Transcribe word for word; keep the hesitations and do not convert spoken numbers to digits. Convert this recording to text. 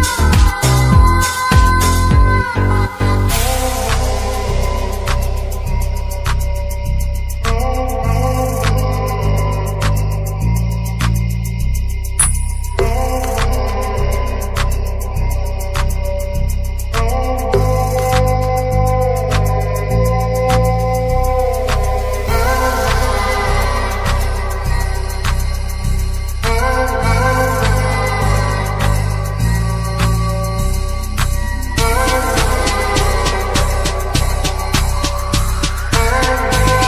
(no speech)